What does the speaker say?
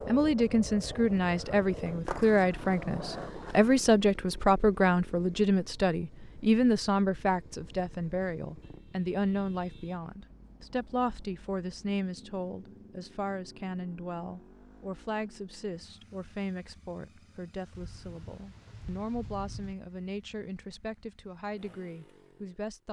Emily Dickinson scrutinized everything with clear-eyed frankness. Every subject was proper ground for legitimate study, even the somber facts of death and burial, and the unknown life beyond. Step lofty, for this name is told, as far as cannon dwell, or flag subsist, or fame export, her deathless syllable. The normal blossoming of a nature introspective to a high degree, whose best thought